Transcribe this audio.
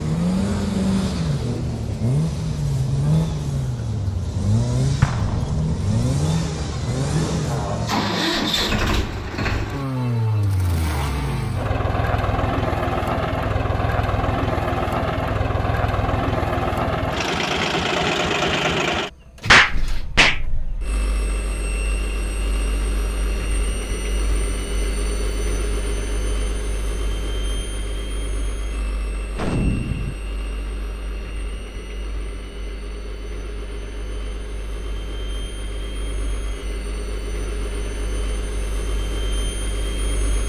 (no speech)